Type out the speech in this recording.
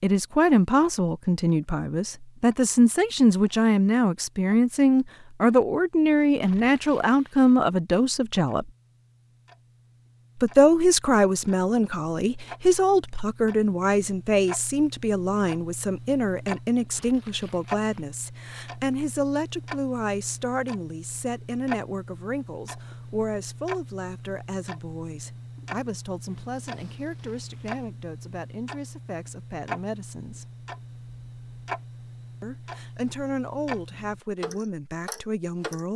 "It is quite impossible," continued Pybus, "that the sensations which I am now experiencing are the ordinary and natural outcome of a dose of jalap." But though his cry was melancholy, his old puckered and wizen face seemed to be aligned with some inner and inextinguishable gladness, and his electric blue eyes, startlingly set in a network of wrinkles, were as full of laughter as a boy's. Pybus told some pleasant and characteristic anecdotes about injurious effects of patent medicines, and turned an old, half-witted woman back to a young girl